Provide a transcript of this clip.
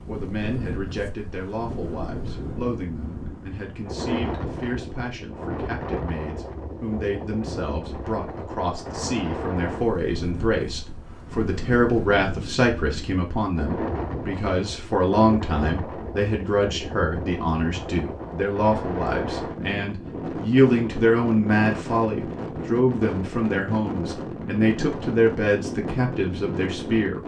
For the men had rejected their lawful wives, loathing them, and had conceived a fierce passion for captive maids, whom they themselves brought across the sea from their forays in Thrace. For the terrible wrath of Cyprus came upon them, because for a long time they had grudged her the honors due, their lawful wives, and, yielding to their own mad folly, drove them from their homes, and they took to their beds the captives of their spear,